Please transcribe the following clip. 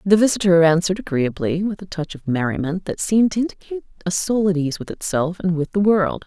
The visitor answered agreeably, with a touch of merriment that seemed to indicate a soul at ease with itself and with the world.